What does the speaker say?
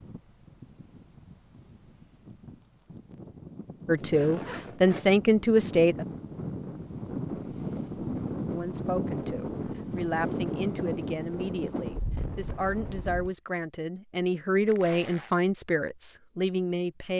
or two, then sank into a state when spoken to, relapsing into it again immediately. This ardent desire was granted, and he hurried away in fine spirits, leaving May pale